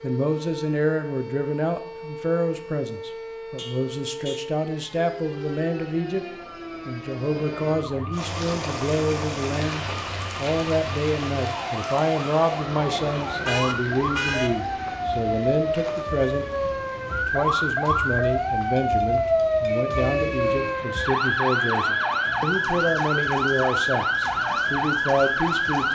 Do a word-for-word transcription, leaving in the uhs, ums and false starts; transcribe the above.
Then Moses and Aaron were driven out from Pharaoh's presence. But Moses stretched out his staff over the land of Egypt, and Jehovah caused an east wind to blow over the land all that day and night. And if I am robbed of my sons, I am bereaved indeed. So the men took the present, twice as much money, and Benjamin, and went down to Egypt and stood before Joseph. Who put our money into our sacks? He replied, Peace be